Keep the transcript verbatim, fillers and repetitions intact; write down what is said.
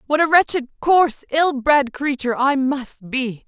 What a wretched, coarse, ill-bred creature I must be!